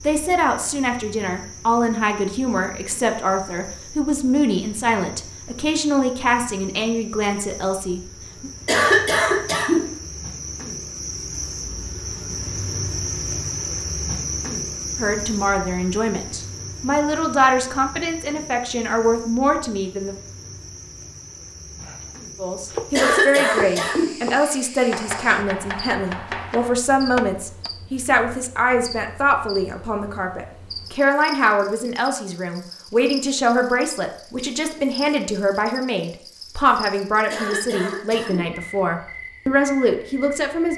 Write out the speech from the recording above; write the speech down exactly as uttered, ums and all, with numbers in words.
They set out soon after dinner, all in high good humor except Arthur, who was moody and silent, occasionally casting an angry glance at Elsie. Heard to mar their enjoyment. My little daughter's confidence and affection are worth more to me than the... He looks very grave, and Elsie studied his countenance intently, while for some moments he sat with his eyes bent thoughtfully upon the carpet. Caroline Howard was in Elsie's room, waiting to show her bracelet, which had just been handed to her by her maid, Pomp having brought it from the city late the night before. Irresolute, he looks up from his